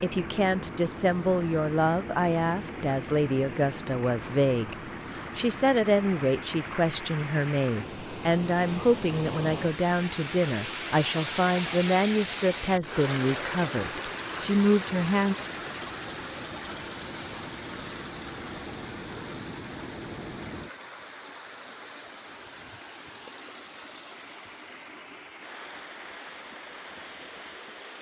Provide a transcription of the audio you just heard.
"If you can't dissemble your love?" I asked, as Lady Augusta was vague. She said at any rate she'd question her maid, and I'm hoping that when I go down to dinner I shall find the manuscript has been recovered. She moved her hand